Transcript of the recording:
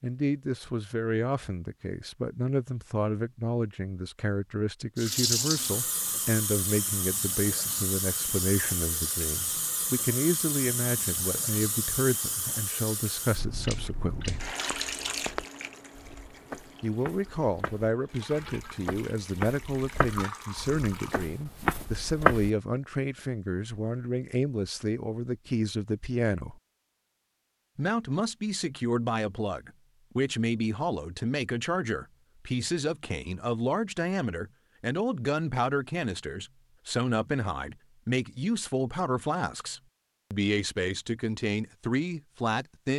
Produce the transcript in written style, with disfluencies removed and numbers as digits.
Indeed, this was very often the case, but none of them thought of acknowledging this characteristic as universal and of making it the basis of an explanation of the dream. We can easily imagine what may have deterred them and shall discuss it subsequently. You will recall that I represented to you as the medical opinion concerning the dream the simile of untrained fingers wandering aimlessly over the keys of the piano. Mount must be secured by a plug, which may be hollowed to make a charger, pieces of cane of large diameter, and old gunpowder canisters, sewn up in hide, make useful powder flasks. Be a space to contain 3 flat, thin